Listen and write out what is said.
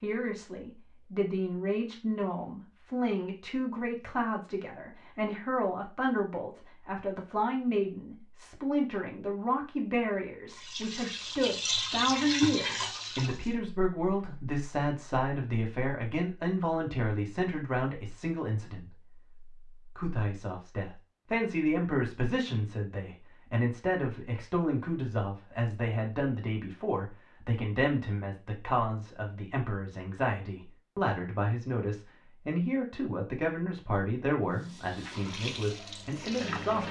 Furiously did the enraged gnome fling 2 great clouds together and hurl a thunderbolt after the flying maiden, splintering the rocky barriers which had stood 1,000 years. In the Petersburg world, this sad side of the affair again involuntarily centered round a single incident: Kutaisov's death. "Fancy the Emperor's position," said they, and instead of extolling Kutuzov as they had done the day before, they condemned him as the cause of the Emperor's anxiety, flattered by his notice. And here too at the governor's party there were, as it seemed to Nicholas, an inexhaustible